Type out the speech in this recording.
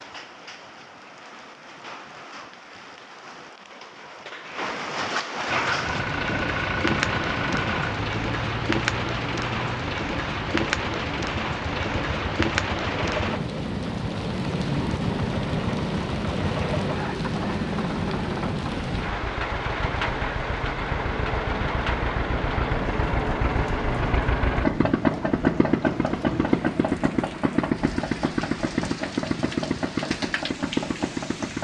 (no speech)